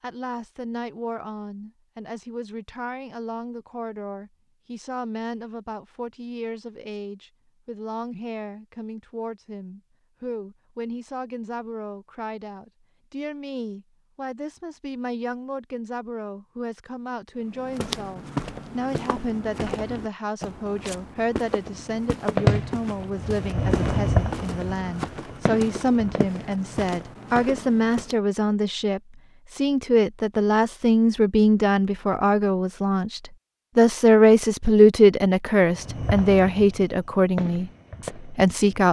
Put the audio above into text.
At last the night wore on, and as he was retiring along the corridor, he saw a man of about 40 years of age, with long hair, coming towards him, who, when he saw Genzaburô, cried out, "Dear me! Why, this must be my young lord Genzaburô, who has come out to enjoy himself." Now it happened that the head of the house of Hojo heard that a descendant of Yoritomo was living as a peasant in the land. So he summoned him and said, Argus the master was on the ship, seeing to it that the last things were being done before Argo was launched. Thus their race is polluted and accursed, and they are hated accordingly, and seek out